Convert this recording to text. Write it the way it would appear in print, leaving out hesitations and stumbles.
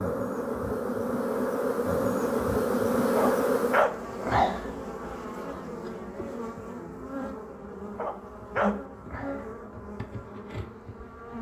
(no speech)